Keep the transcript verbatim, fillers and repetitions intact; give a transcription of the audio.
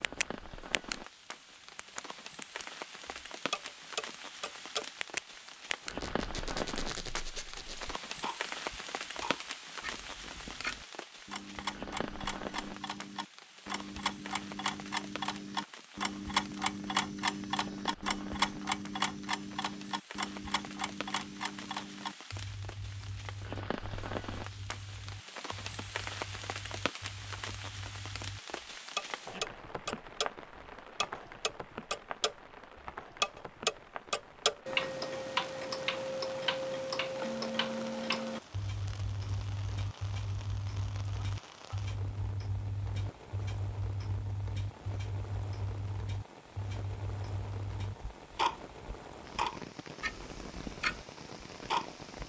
(no speech)